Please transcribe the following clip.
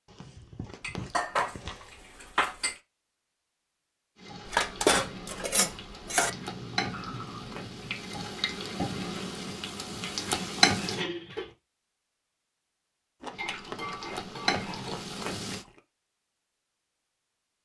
(no speech)